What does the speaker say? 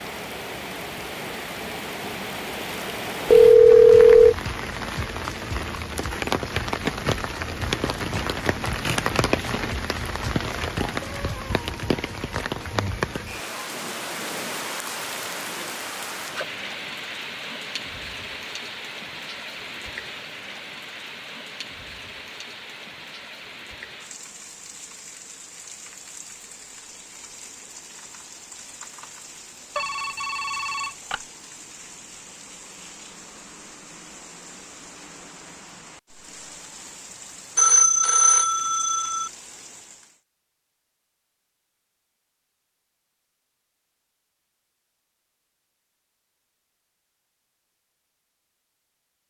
(no speech)